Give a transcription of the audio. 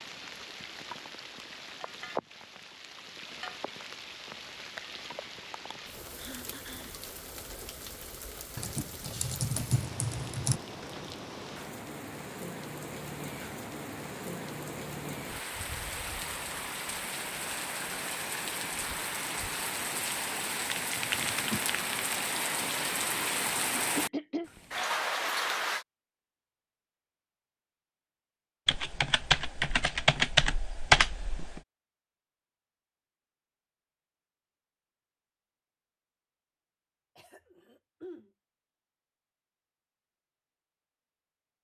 (no speech)